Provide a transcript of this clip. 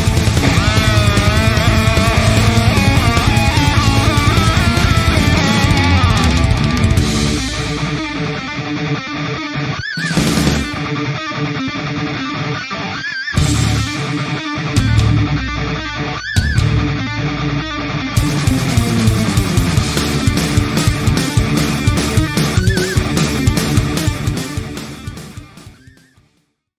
(no speech)